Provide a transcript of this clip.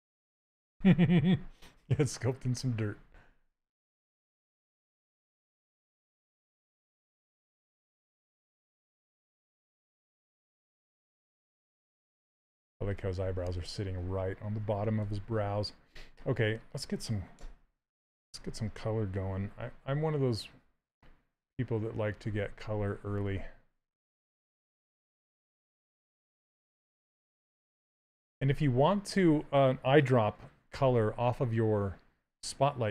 It's sculpted in some dirt. I like how his eyebrows are sitting right on the bottom of his brows. Okay, let's get some color going. I'm one of those people that like to get color early. And if you want to eye drop color off of your spotlight